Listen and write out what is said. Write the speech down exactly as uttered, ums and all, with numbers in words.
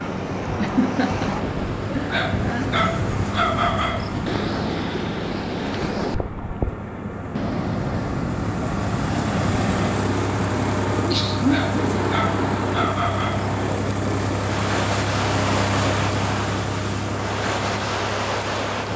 (no speech)